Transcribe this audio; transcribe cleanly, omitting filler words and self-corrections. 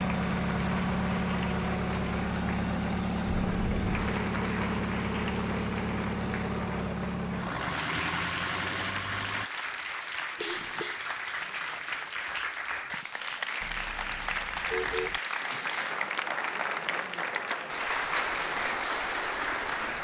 (no speech)